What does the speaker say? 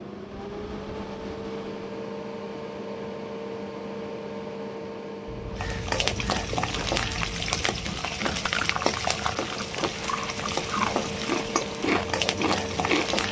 (no speech)